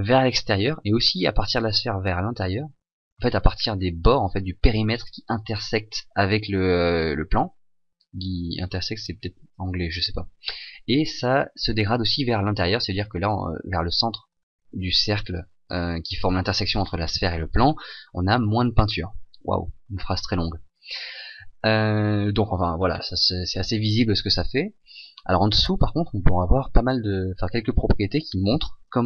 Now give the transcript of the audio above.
vers l'extérieur et aussi à partir de la sphère vers l'intérieur. En fait, à partir des bords, en fait, du périmètre qui intersecte avec le plan. Qui intersecte, c'est peut-être anglais, je sais pas. Et ça se dégrade aussi vers l'intérieur, c'est-à-dire que là, vers le centre du cercle qui forme l'intersection entre la sphère et le plan, on a moins de peinture. Waouh, une phrase très longue. Donc enfin voilà, c'est assez visible ce que ça fait. Alors en dessous, par contre, on pourra avoir pas mal de, quelques propriétés qui montrent comment